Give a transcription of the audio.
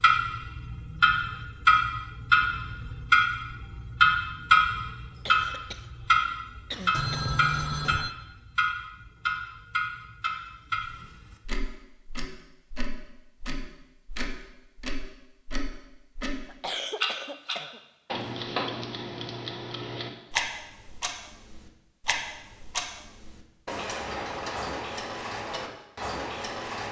(no speech)